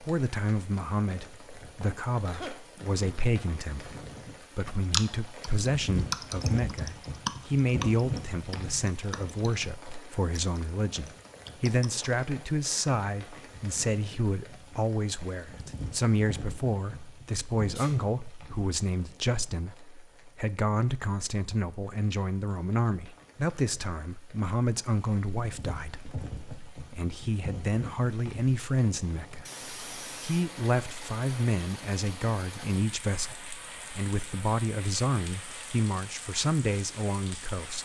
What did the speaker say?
Before the time of Muhammad, the Kaaba was a pagan temple, but when he took possession of Mecca, he made the old temple the center of worship for his own religion. He then strapped it to his side and said he would always wear it. Some years before, this boy's uncle, who was named Justin, had gone to Constantinople and joined the Roman army. About this time, Muhammad's uncle and wife died, and he had then hardly any friends in Mecca. He left 5 men as a guard in each vessel, and with the body of his army, he marched for some days along the coast.